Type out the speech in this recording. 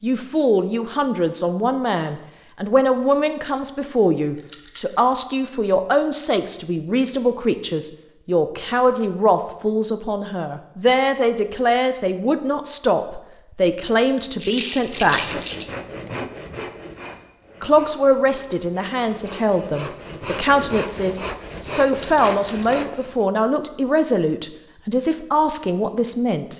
You fool, you hundreds on one man, and when a woman comes before you to ask you for your own sakes to be reasonable creatures, your cowardly wrath falls upon her. There they declared they would not stop. They claimed to be sent back. Clogs were arrested in the hands that held them. The countenances, so foul not a moment before, now looked irresolute, and as if asking what this meant.